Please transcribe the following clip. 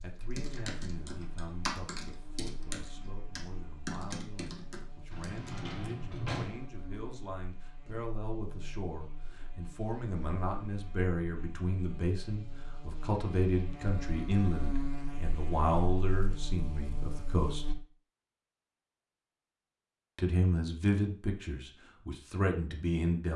At 3 in the afternoon, he found himself at the foot of a slope more than a mile in length, which ran to the ridge of a range of hills lying parallel with the shore, and forming a monotonous barrier between the basin of cultivated country inland and the wilder scenery of the coast. To him as vivid pictures which threatened to be indelible.